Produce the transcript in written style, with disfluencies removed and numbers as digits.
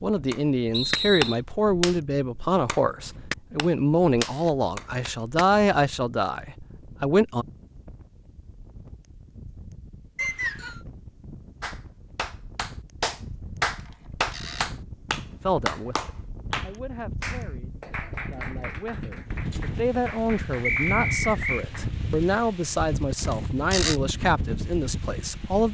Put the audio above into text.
One of the Indians carried my poor wounded babe upon a horse. It went moaning all along, "I shall die, I shall die." I went on. Fell down with it. I would have tarried that night with her, but they that owned her would not suffer it. There were now, besides myself, 9 English captives in this place, all of